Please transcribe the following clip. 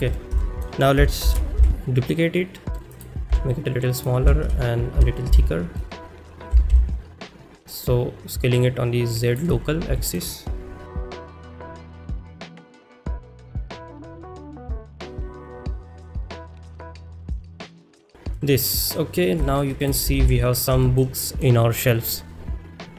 Okay, now let's duplicate it, make it a little smaller and a little thicker. So scaling it on the Z local axis. This. Okay, now you can see we have some books in our shelves.